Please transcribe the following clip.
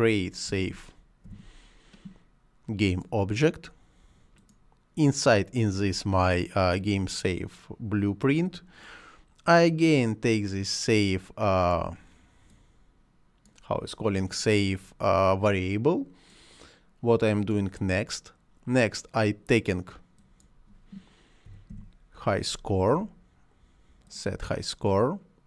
create save game object. Inside in this my game save blueprint, I again take this save save variable. What I'm doing next I taking high score, set high score,